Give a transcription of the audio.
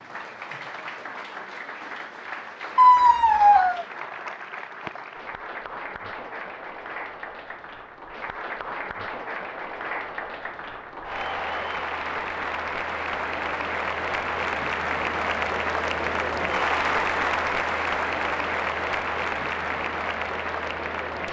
(no speech)